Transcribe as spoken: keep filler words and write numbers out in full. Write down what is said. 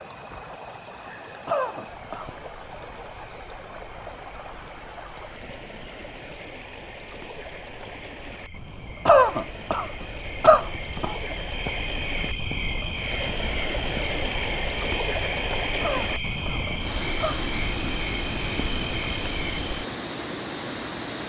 (no speech)